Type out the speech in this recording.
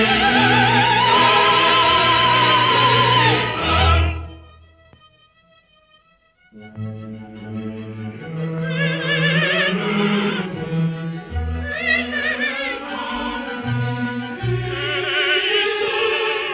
(no speech)